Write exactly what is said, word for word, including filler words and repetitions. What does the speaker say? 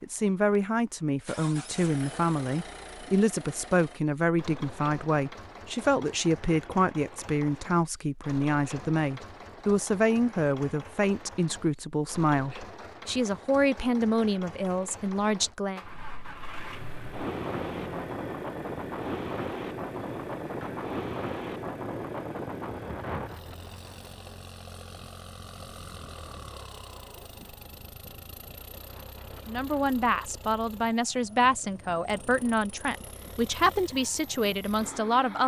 It seemed very high to me for only two in the family. Elizabeth spoke in a very dignified way. She felt that she appeared quite the experienced housekeeper in the eyes of the maid, who was surveying her with a faint, inscrutable smile. She is a hoary pandemonium of ills, enlarged gland. Number one Bass, bottled by Messrs Bass and Co. at Burton-on-Trent, which happened to be situated amongst a lot of other